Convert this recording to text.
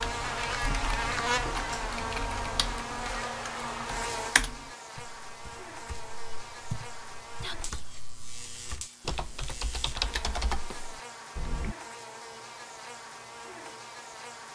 (no speech)